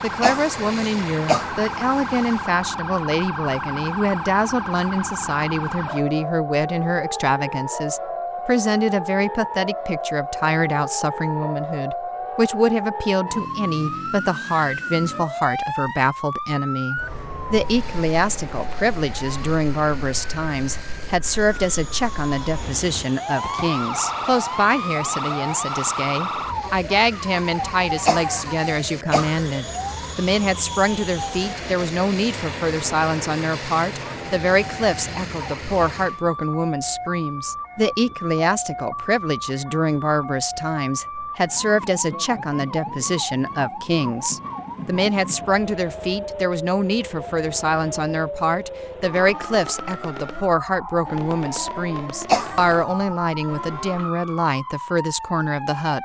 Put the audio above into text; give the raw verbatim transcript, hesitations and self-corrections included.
The cleverest woman in Europe, the elegant and fashionable Lady Blakeney, who had dazzled London society with her beauty, her wit, and her extravagances, presented a very pathetic picture of tired-out, suffering womanhood, which would have appealed to any but the hard, vengeful heart of her baffled enemy. The ecclesiastical privileges during barbarous times had served as a check on the deposition of kings. "Close by here, citoyen," said Desgais. "I gagged him and tied his legs together as you commanded." The men had sprung to their feet. There was no need for further silence on their part. The very cliffs echoed the poor, heartbroken woman's screams. The ecclesiastical privileges during barbarous times had served as a check on the deposition of kings. The men had sprung to their feet. There was no need for further silence on their part. The very cliffs echoed the poor, heartbroken woman's screams. Fire only lighting with a dim red light the furthest corner of the hut.